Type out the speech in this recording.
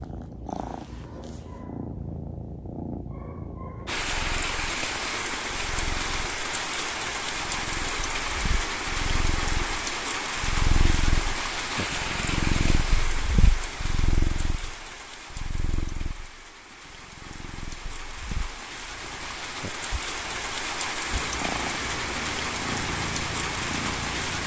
(no speech)